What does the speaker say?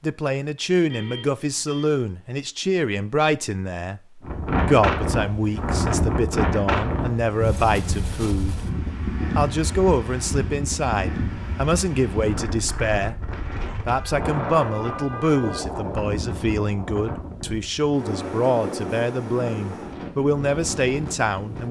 They're playing a tune in McGuffey's saloon, and it's cheery and bright in there. God, but I'm weak since the bitter dawn, and never a bite of food. I'll just go over and slip inside. I mustn't give way to despair. Perhaps I can bum a little booze if the boys are feeling good. We've shoulders broad to bear the blame, but we'll never stay in town.